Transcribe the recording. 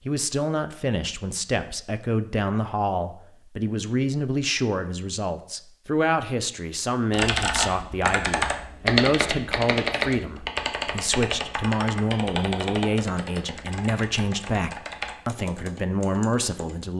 He was still not finished when steps echoed down the hall, but he was reasonably sure of his results. Throughout history, some men had sought the ideal, and most had called it freedom. He switched to Mars Normal when he was a liaison agent and never changed back. Nothing could have been more merciful than to